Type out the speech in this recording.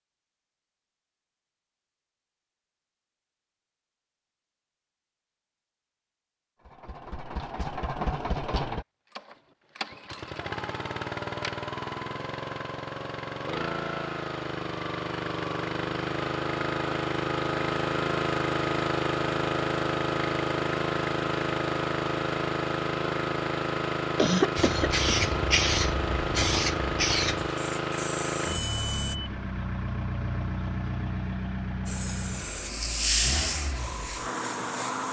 (no speech)